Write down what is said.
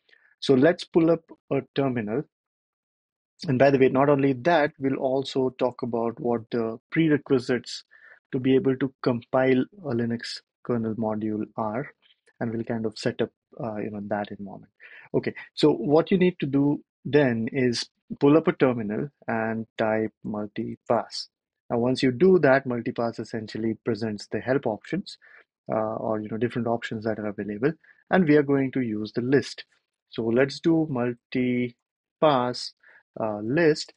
So let's pull up a terminal. And by the way, not only that, we'll also talk about what the prerequisites to be able to compile a Linux kernel module are, and we'll kind of set up that environment. Okay, so what you need to do then is pull up a terminal and type multipass. Now, once you do that, multipass essentially presents the help options or different options that are available, and we are going to use the list. So let's do multipass list,